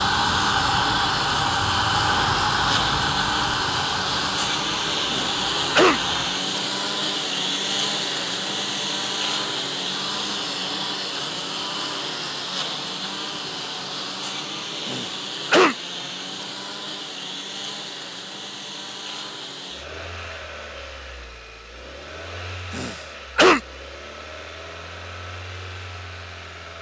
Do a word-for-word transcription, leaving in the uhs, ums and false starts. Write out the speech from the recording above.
(no speech)